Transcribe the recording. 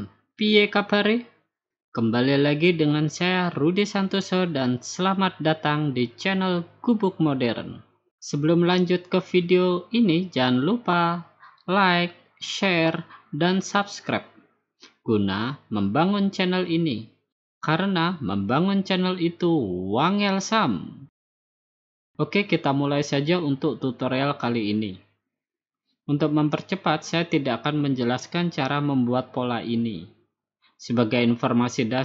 Piye kabare? Kembali lagi dengan saya Rudy Santoso dan selamat datang di channel Gubuk Modern. Sebelum lanjut ke video ini, jangan lupa like, share, dan subscribe guna membangun channel ini. Karena membangun channel itu wangel sam. Oke, kita mulai saja untuk tutorial kali ini. Untuk mempercepat, saya tidak akan menjelaskan cara membuat pola ini. Sebagai informasi dasar,